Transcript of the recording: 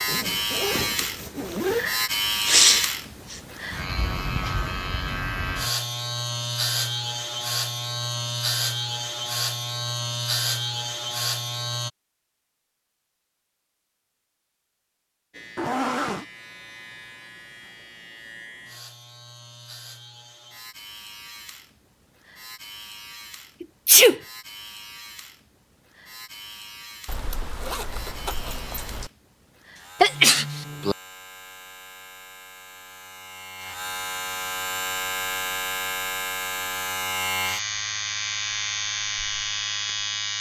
(no speech)